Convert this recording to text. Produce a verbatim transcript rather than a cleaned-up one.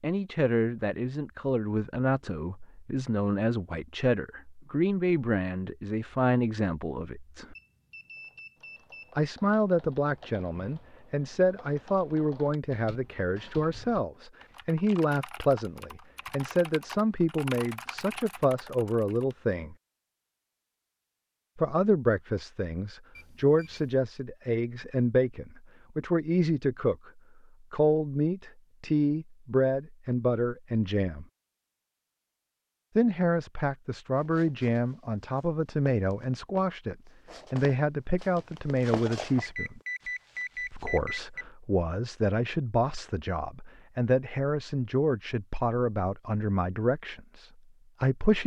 Any cheddar that isn't colored with annatto is known as white cheddar. Green Bay brand is a fine example of it. I smiled at the black gentleman and said I thought we were going to have the carriage to ourselves, and he laughed pleasantly and said that some people made such a fuss over a little thing. For other breakfast things, George suggested eggs and bacon, which were easy to cook, cold meat, tea, bread and butter and jam. Then Harris packed the strawberry jam on top of a tomato and squashed it, and they had to pick out the tomato with a teaspoon. Of course, was that I should boss the job, and that Harris and George should potter about under my directions. I pushed